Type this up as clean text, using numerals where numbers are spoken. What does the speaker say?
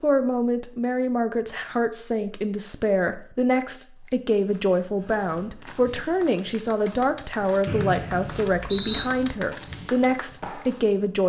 For a moment Mary Margaret's heart sank in despair. The next it gave a joyful bound, for turning she saw the dark tower of the lighthouse directly behind her. The next it gave a joyful